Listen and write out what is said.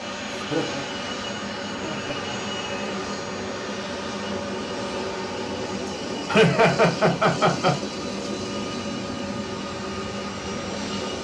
(no speech)